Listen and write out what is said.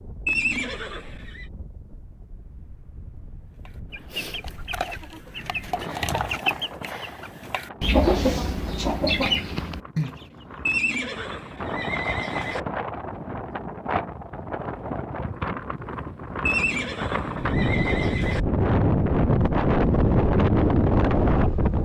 (no speech)